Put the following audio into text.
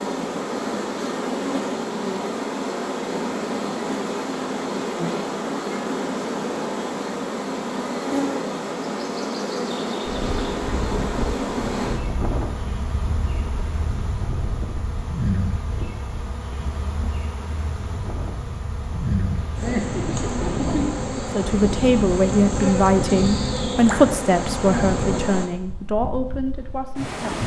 To the table where he had been writing, when footsteps were heard returning. The door opened, it was himself.